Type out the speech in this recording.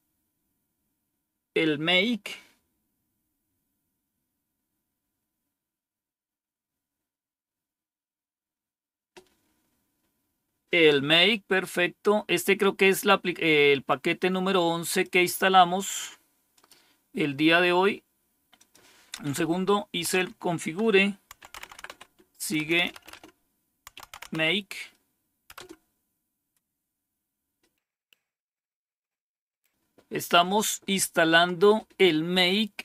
الميك el make, perfecto. Este creo que es el paquete número 11 que instalamos el día de hoy. Un segundo, hice el configure, sigue make. Estamos instalando el make